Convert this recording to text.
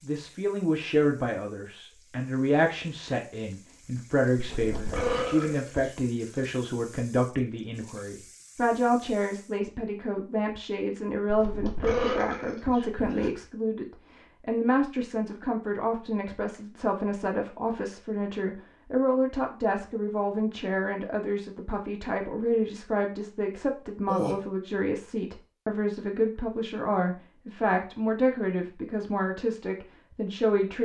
This feeling was shared by others, and a reaction set in Frederick's favor, which even affected the officials who were conducting the inquiry. Fragile chairs, lace petticoat, lampshades, and irrelevant bric-a-brac are consequently excluded, and the master's sense of comfort often expresses itself in a set of office furniture, a roller-top desk, a revolving chair, and others of the puffy type already described as the accepted model of a luxurious seat. Covers of a good publisher are, in fact, more decorative because more artistic than showy